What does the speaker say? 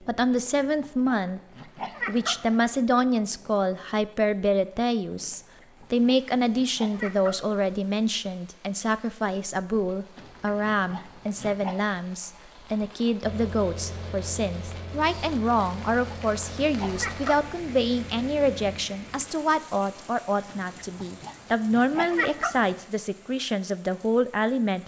But on the 7th month, which the Macedonians call Hyperbereteus, they make an addition to those already mentioned, and sacrifice a bull, a ram, and 7 lambs, and a kid of the goats for sins. Right and wrong are of course here used without conveying any rejection as to what ought or ought not to be. Abnormally excites the secretions of the whole alimentary